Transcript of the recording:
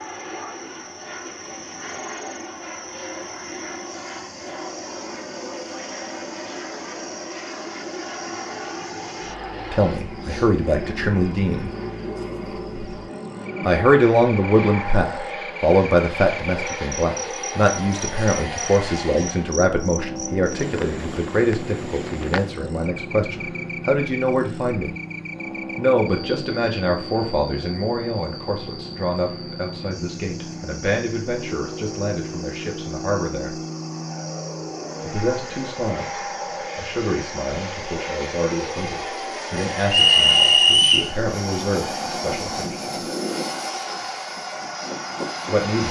Telling, I hurried back to Trimley Dean. I hurried along the woodland path, followed by the fat domestic in black. Not used apparently to force his legs into rapid motion, he articulated with the greatest difficulty in answering my next question. How did you know where to find me? No, but just imagine our forefathers in morions and corselets drawn up outside this gate, and a band of adventurers just landed from their ships in the harbor there. He possessed two smiles, a sugary smile, of which I was already acquainted, and an acid smile, which he apparently reserved for special occasions. What need